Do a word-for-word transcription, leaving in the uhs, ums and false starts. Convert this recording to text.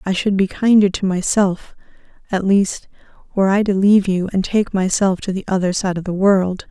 I should be kinder to myself. At least, were I to leave you and take myself to the other side of the world,